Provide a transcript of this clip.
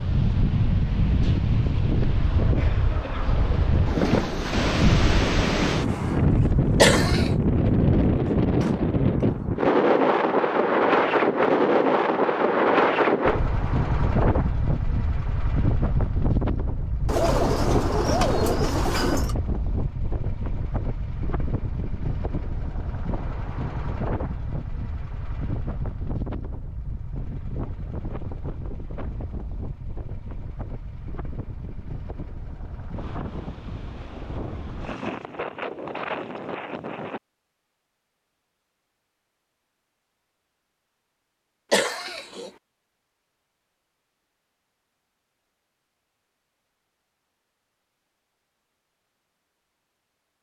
(no speech)